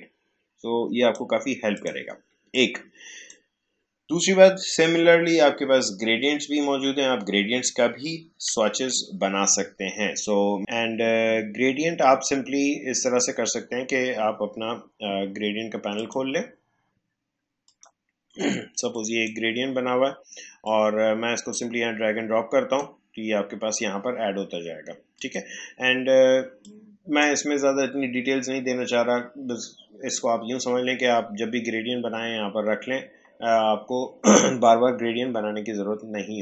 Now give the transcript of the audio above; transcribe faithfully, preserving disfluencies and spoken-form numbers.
तो ये आपको काफी हेल्प करेगा। एक दूसरी बात, सिमिलरली आपके पास ग्रेडियंट्स भी मौजूद हैं, आप ग्रेडियंट्स का भी स्वॉचेस बना सकते हैं। सो एंड ग्रेडियंट आप सिंपली इस तरह से कर सकते हैं कि आप अपना ग्रेडियंट uh, का पैनल खोल लें। सपोज ये एक ग्रेडियंट बना हुआ है और uh, मैं इसको सिंपली यहाँ ड्रैग एंड ड्रॉप करता हूँ तो ये आपके पास यहाँ पर ऐड होता जाएगा, ठीक है। एंड uh, मैं इसमें ज़्यादा इतनी डिटेल्स नहीं देना चाह रहा, बस इसको आप यूँ समझ लें कि आप जब भी ग्रेडियंट बनाएं यहाँ पर रख लें, आपको बार बार ग्रेडियंट बनाने की ज़रूरत नहीं